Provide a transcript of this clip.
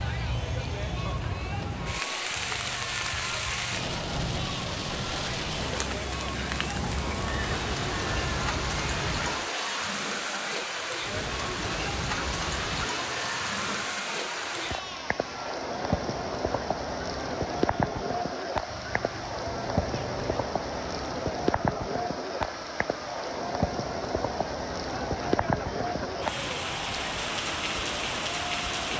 (no speech)